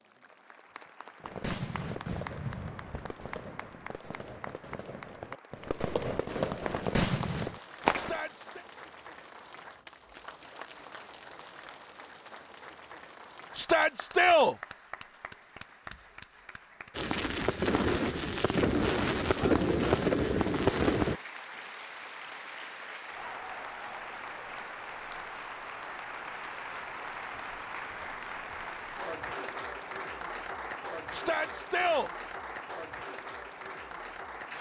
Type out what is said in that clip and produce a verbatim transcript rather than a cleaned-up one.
Stand still! Stand still!